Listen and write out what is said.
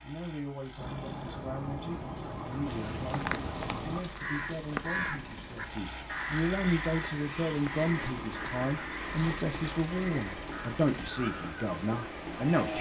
No real way to access this ground magic. Usually played appears to be dead and gone people's dresses. And you'll only go to the dead and gone people's time when the dresses were worn. Well, don't you see if you governor? I know